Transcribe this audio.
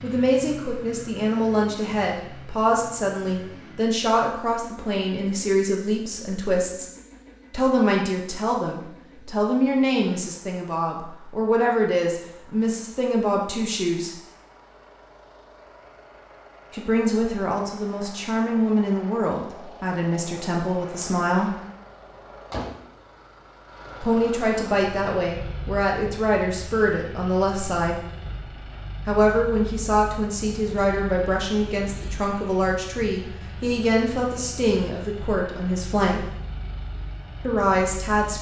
With amazing quickness, the animal lunged ahead, paused suddenly, then shot across the plain in a series of leaps and twists. "Tell them, my dear, tell them. Tell them your name, Mrs. Thingabob, or whatever it is, Mrs. Thingabob Two-Shoes. She brings with her also the most charming woman in the world," added Mr. Temple with a smile. Pony tried to bite that way, whereat its rider spurred it on the left side. However, when he sought to unseat his rider by brushing against the trunk of a large tree, he again felt the sting of the quirt on his flank. Her eyes, Tad